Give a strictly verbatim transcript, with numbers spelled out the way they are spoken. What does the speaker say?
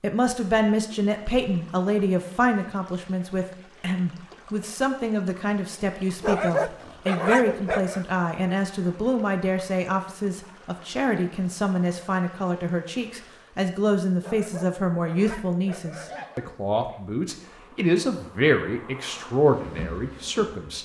It must have been Miss Jeanette Peyton, a lady of fine accomplishments with, ahem, with something of the kind of step you speak of, a very complacent eye, and as to the bloom, I dare say offices of charity can summon as fine a color to her cheeks as glows in the faces of her more youthful nieces. The cloth boots, it is a very extraordinary circumstance.